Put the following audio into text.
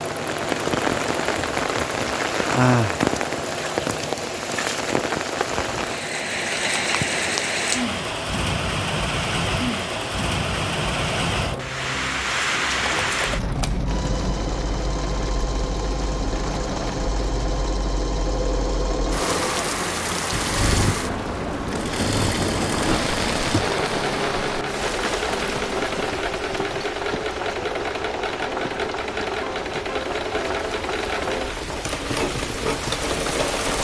(no speech)